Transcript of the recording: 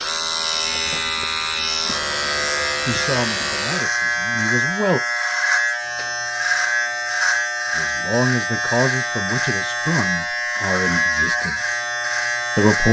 He saw my fanaticism, and he was well. As long as the causes from which it has sprung are in existence. The report